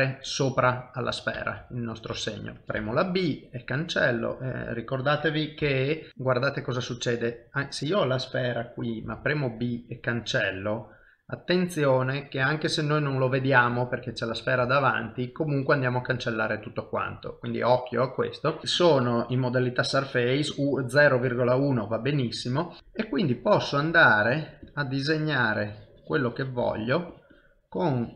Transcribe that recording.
sopra alla sfera il nostro segno. Premo la B e cancello. Ricordatevi che, guardate cosa succede, se io ho la sfera qui ma premo B e cancello, attenzione che anche se noi non lo vediamo perché c'è la sfera davanti, comunque andiamo a cancellare tutto quanto, quindi occhio a questo. Sono in modalità Surface, 0,1 va benissimo, e quindi posso andare a disegnare quello che voglio con